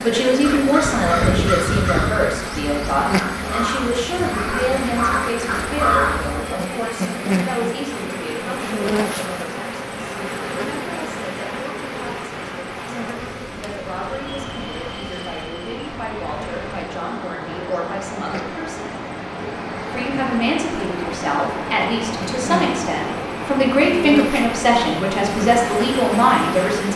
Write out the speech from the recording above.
But she was even more silent than she had seemed at first, Theo thought, and she was sure that the pale, handsome face was paler, though, of course, that was easily created. That the robbery was committed either by Ruby, by Walter, by John Hornby, or by some other person. For you have emancipated yourself, at least to some extent, from the great fingerprint obsession which has possessed the legal mind ever since